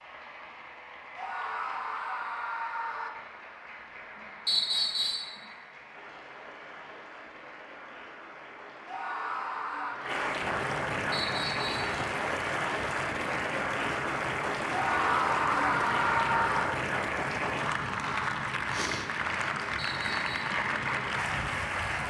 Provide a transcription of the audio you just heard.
(no speech)